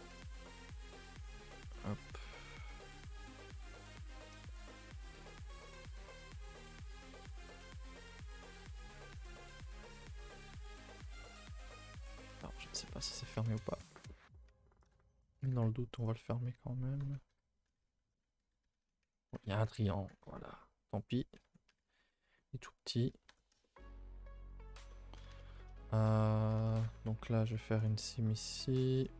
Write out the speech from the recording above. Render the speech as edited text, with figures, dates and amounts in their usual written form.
Hop. Alors, je ne sais pas si c'est fermé ou pas. Mais dans le doute, on va le fermer quand même. Il y a un triangle, voilà. Tant pis. Il est tout petit. Donc là, je vais faire une sim ici.